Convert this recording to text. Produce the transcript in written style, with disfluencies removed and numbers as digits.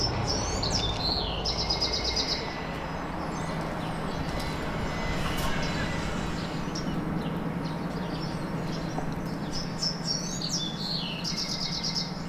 (no speech)